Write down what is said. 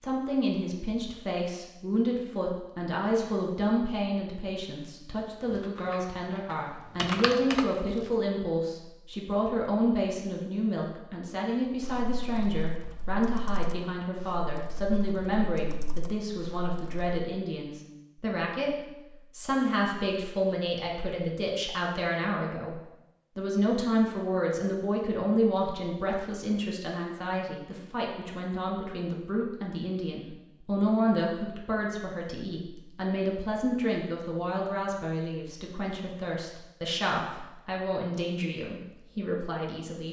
Something in his pinched face, wounded foot, and eyes full of dumb pain and patience touched the little girl's tender heart, and yielding to a pitiful impulse, she brought her own basin of new milk, and setting it beside the stranger, ran to hide behind her father, suddenly remembering that this was one of the dreaded Indians. The racket? Some half-baked fulminate I put in the ditch out there an hour ago. There was no time for words, and the boy could only watch in breathless interest and anxiety the fight which went on between the brute and the Indian. Onawandah cooked birds for her to eat, and made a pleasant drink of the wild raspberry leaves to quench her thirst. "The shark. I won't endanger you," he replied easily.